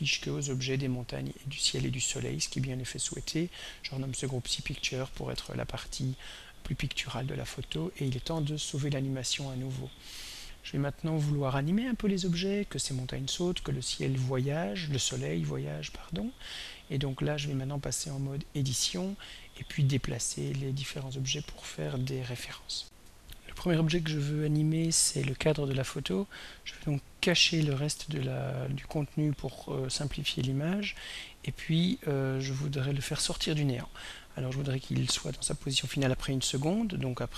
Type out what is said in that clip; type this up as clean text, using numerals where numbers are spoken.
disque aux objets des montagnes et du ciel et du soleil, ce qui est bien l'effet souhaité. Je renomme ce groupe C-Picture pour être la partie plus picturale de la photo, et il est temps de sauver l'animation à nouveau. Je vais maintenant vouloir animer un peu les objets, que ces montagnes sautent, que le ciel voyage, le soleil voyage, pardon. Et donc là, je vais maintenant passer en mode édition et puis déplacer les différents objets pour faire des références. Le premier objet que je veux animer, c'est le cadre de la photo. Je vais donc cacher le reste du contenu pour simplifier l'image. Et puis, je voudrais le faire sortir du néant. Alors, je voudrais qu'il soit dans sa position finale après 1 seconde, donc après